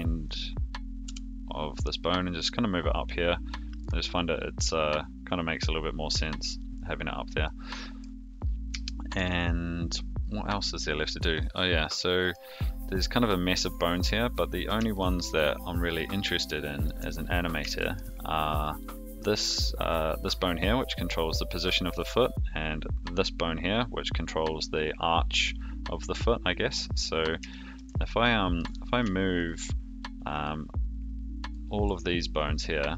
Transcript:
end of this bone and just kind of move it up here. I just find it's kind of makes a little bit more sense having it up there. And what else is there left to do? Oh yeah, so there's kind of a mess of bones here, but the only ones that I'm really interested in as an animator are this bone here, which controls the position of the foot, and this bone here, which controls the arch of the foot, I guess. So if I move all of these bones here